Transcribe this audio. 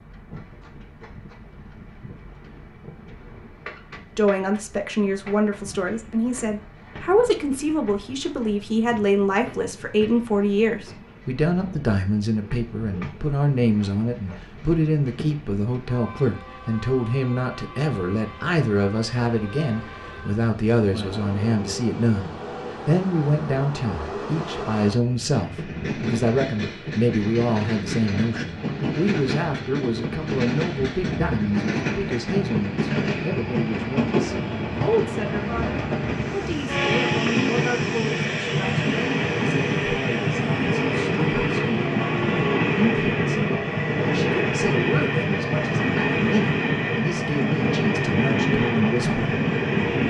Dwelling on the Specksioneer's wonderful stories, and he said, "How was it conceivable he should believe he had lain lifeless for 48 years? We done up the diamonds in a paper and put our names on it and put it in the keep of the hotel clerk and told him not to ever let either of us have it again without the others was on hand to see it done. Then we went downtown, each by his own self, because I reckon maybe we all had the same notion. What we was after was a couple of noble big diamonds as big as hazelnuts. Everybody was wanting to see. Gold, said her father. What do you say about gold? She couldn't say a word then as much as I had a minute, and this gave me a chance to nudge her and whisper.